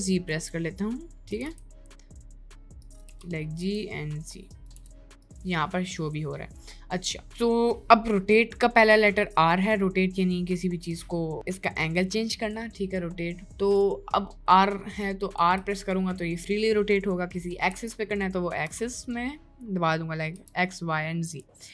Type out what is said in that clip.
जी press कर लेता हूँ, ठीक है, लाइक जी एंड जी, यहाँ पर शो भी हो रहा है। अच्छा, तो अब रोटेट का पहला लेटर आर है, रोटेट यानी किसी भी चीज़ को इसका एंगल चेंज करना, ठीक है, रोटेट। तो अब आर है तो आर प्रेस करूँगा तो ये फ्रीली रोटेट होगा। किसी एक्सिस पे करना है तो वो एक्सिस में दबा दूंगा, like x Y and ji.